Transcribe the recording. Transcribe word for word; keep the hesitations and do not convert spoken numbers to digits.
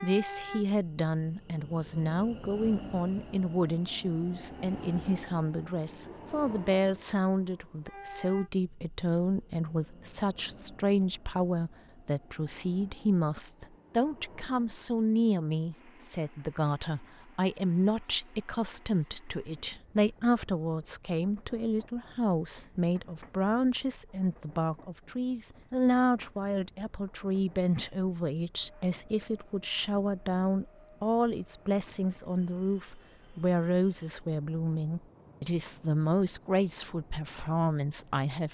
This he had done, and was now going on in wooden shoes and in his humble dress, for the bell sounded with so deep a tone and with such strange power that proceed he must. "Don't come so near me," said the Garter, "I am not accustomed to it." They afterwards came to a little house made of branches and the bark of trees. A large wild apple tree bent over it, as if it would shower down all its blessings on the roof where roses were blooming. "It is the most graceful performance I have